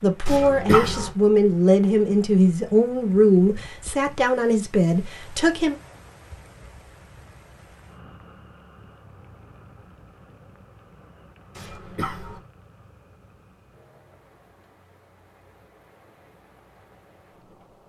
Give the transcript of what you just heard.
The poor, anxious woman led him into his own room, sat down on his bed, took him